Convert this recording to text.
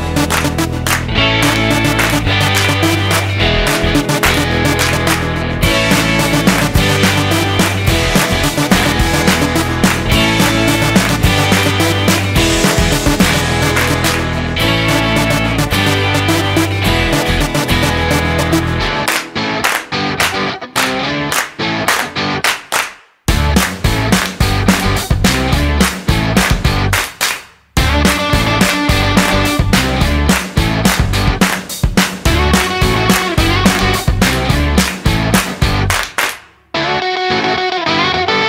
(no speech)